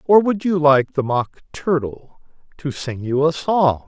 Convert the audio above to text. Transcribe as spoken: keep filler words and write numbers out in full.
Or would you like the Mock Turtle to sing you a song?